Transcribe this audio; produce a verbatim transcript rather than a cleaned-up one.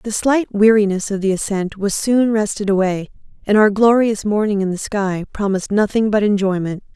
The slight weariness of the ascent was soon rested away, and our glorious morning in the sky promised nothing but enjoyment.